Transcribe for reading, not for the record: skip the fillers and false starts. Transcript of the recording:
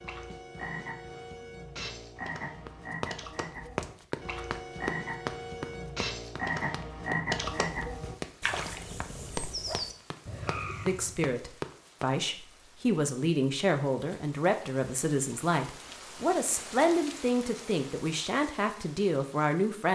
Spirit. Weish, he was a leading shareholder and director of the Citizens' Light. What a splendid thing to think that we shan't have to deal for our new friend